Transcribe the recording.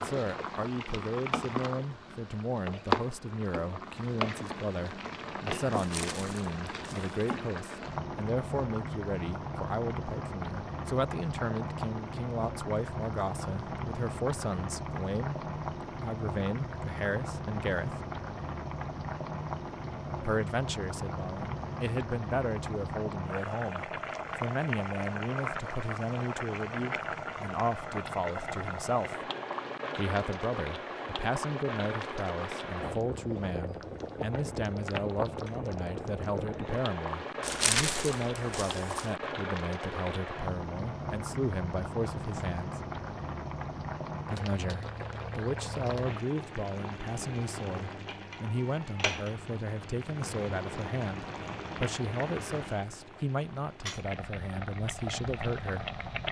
Sir, are you purveyed? Said Merlin. For to mourn, the host of Nero, King Laurence's brother, will set on you, or noon, with a great host, and therefore make you ready, for I will depart from you. So at the interment came King Lot's wife Margasa, with her 4 sons, Gawain, Agravain, Gaheris, and Gareth. Peradventure, said Balin, it had been better to have holden me at home, for many a man weeneth to put his enemy to a rebuke, and oft it falleth to himself. He hath a brother, a passing good knight of prowess, and a full true man, and this damosel loved another knight that held her to paramour. And this good knight her brother met with the knight that held her to paramour, and slew him by force of his hands. His measure. The which sorrow grieved Balin passingly sore, and he went unto her for to have taken the sword out of her hand. But she held it so fast, he might not take it out of her hand unless he should have hurt her.